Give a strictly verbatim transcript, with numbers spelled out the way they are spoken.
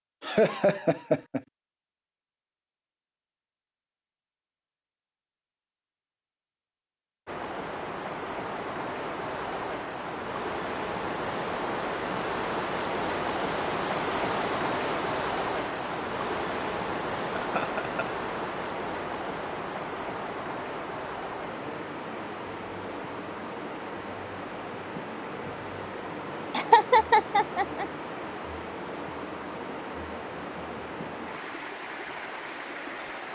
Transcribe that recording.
(no speech)